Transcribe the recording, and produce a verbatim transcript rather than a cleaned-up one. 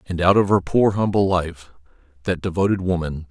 And out of her poor humble life, that devoted woman